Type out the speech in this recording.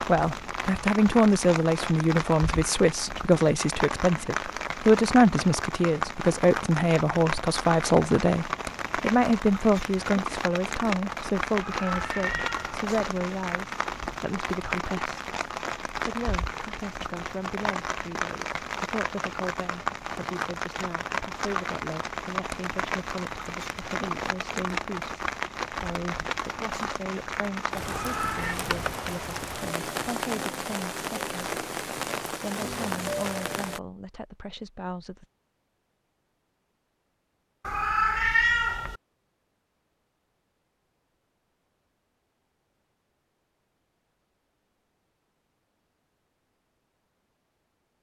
Well, after having torn the silver lace from the uniforms of his Swiss, because lace is too expensive, he would dismount as musketeers, because oats and hay of a horse cost 5 sols a day. It might have been thought he was going to swallow his tongue, so full became his throat, so red were his eyes. That must be the Comtesse. But no, Comtesse is going to run below for 3 days. I thought Little Colbert, as you said just now, passed over that lake, and left the impression upon it for the spot of ink or a stony goose. But Glasses Bay looked very much like a secret thing to look at its face. Can't say the same second. When they swam on the Orient Temple, let out the precious boughs of the